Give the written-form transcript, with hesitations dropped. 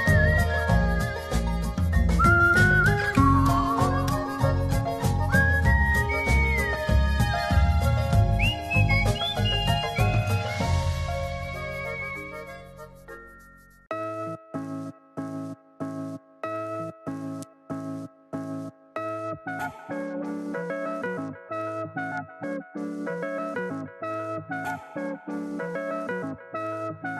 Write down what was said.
(no speech)